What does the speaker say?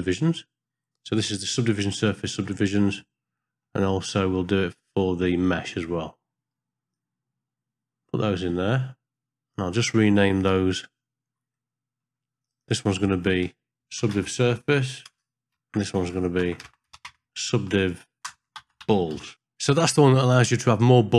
subdivisions. So this is the subdivision surface subdivisions, and also we'll do it for the mesh as well. Put those in there, and I'll just rename those. This one's going to be subdiv surface, and this one's going to be subdiv balls. So that's the one that allows you to have more balls